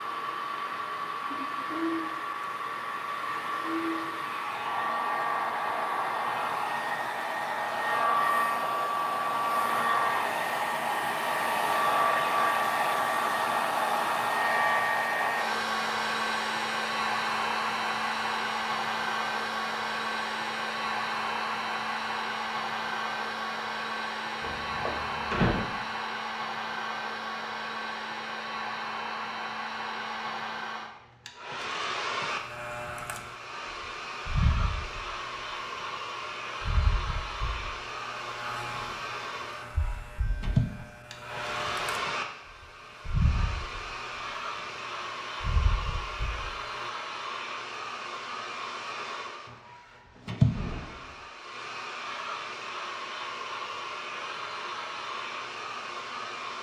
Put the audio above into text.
(no speech)